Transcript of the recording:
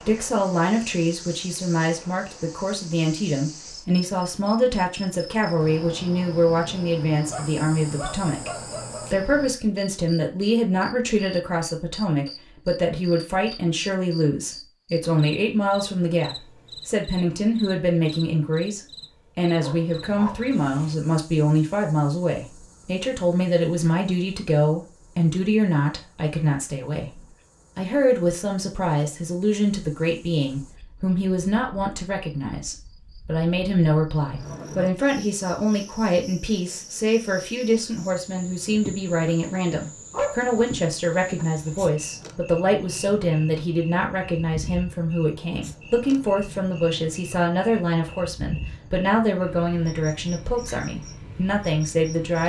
Dick saw a line of trees which he surmised marked the course of the Antietam, and he saw small detachments of cavalry which he knew were watching the advance of the Army of the Potomac. Their purpose convinced him that Lee had not retreated across the Potomac, but that he would fight and surely lose. "It's only 8 miles from the Gap," said Pennington, who had been making inquiries, "and as we have come 3 miles, it must be only 5 miles away. Nature told me that it was my duty to go, and duty or not, I could not stay away." I heard with some surprise his allusion to the great being, whom he was not wont to recognize, but I made him no reply. But in front he saw only quiet and peace, save for a few distant horsemen who seemed to be riding at random. Colonel Winchester recognized the voice, but the light was so dim that he did not recognize him from who it came. Looking forth from the bushes, he saw another line of horsemen, but now they were going in the direction of Pope's army. Nothing save the dry